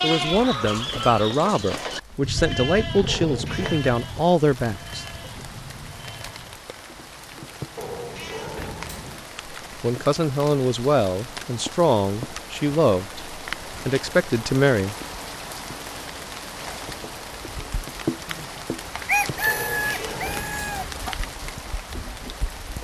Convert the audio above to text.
There was one of them about a robber, which sent delightful chills creeping down all their backs. When Cousin Helen was well and strong, she loved and expected to marry.